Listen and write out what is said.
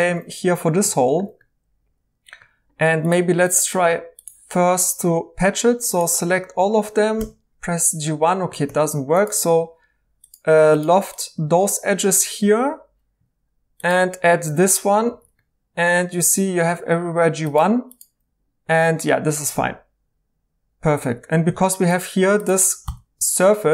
here for this hole. And maybe let's try first to patch it. So select all of them, press G1. Okay, it doesn't work. So loft those edges here and add this one. And you see you have everywhere G1. And yeah, this is fine. Perfect. And because we have here this surface,